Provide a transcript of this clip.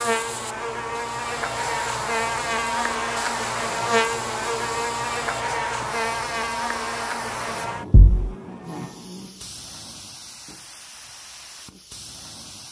(no speech)